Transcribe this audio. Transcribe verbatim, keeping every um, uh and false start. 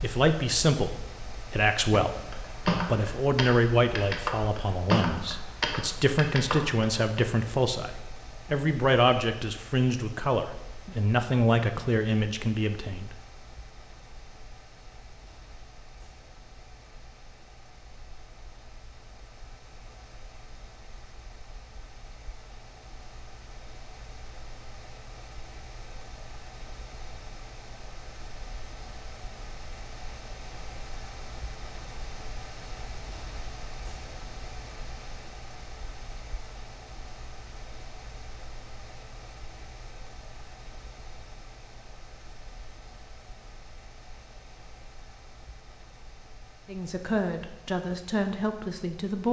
If light be simple, it acts well, but if ordinary white light fall upon a lens, its different constituents have different foci. Every bright object is fringed with color, and nothing like a clear image can be obtained. Things occurred. Juthers turned helplessly to the board.